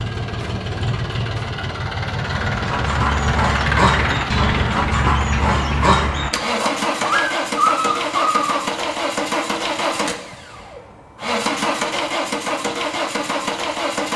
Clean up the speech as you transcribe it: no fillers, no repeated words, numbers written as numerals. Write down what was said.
(no speech)